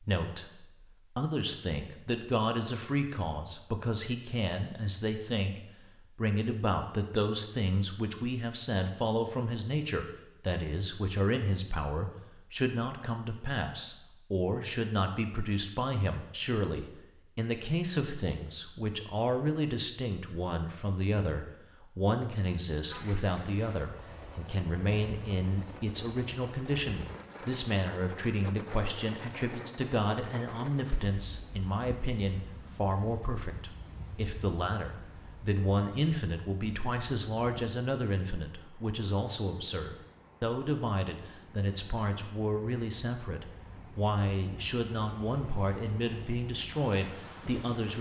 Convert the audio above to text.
Note: others think that God is a free cause, because he can, as they think, bring it about that those things which we have said follow from his nature, that is, which are in his power, should not come to pass, or should not be produced by him. Surely, in the case of things which are really distinct one from the other, one can exist without the other, and can remain in its original condition. This manner of treating the question attributes to God an omnipotence, in my opinion, far more perfect. If the latter, then one infinite will be twice as large as another infinite, which is also absurd. So divided that its parts were really separate, why should not one part admit of being destroyed, the others